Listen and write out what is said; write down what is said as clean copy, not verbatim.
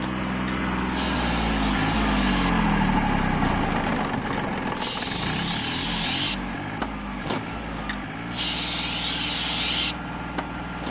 (no speech)